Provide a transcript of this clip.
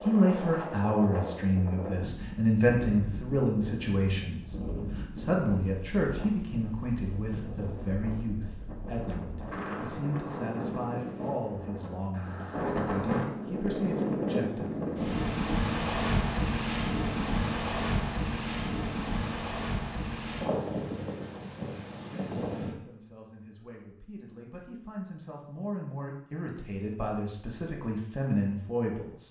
He lay for hours dreaming of this and inventing thrilling situations. Suddenly at church he became acquainted with the very youth, Edmund, who seemed to satisfy all his longings. Beauty he perceived objectively. Put themselves in his way repeatedly, but he finds himself more and more irritated by their specifically feminine foibles.